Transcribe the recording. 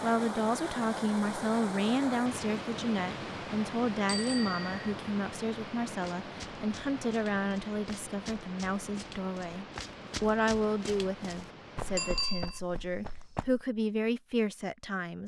While the dolls were talking, Marcella ran downstairs with Jeanette and told Daddy and Mama, who came upstairs with Marcella, and hunted around until they discovered the mouse's doorway. "What I will do with him," said the tin soldier, who could be very fierce at times.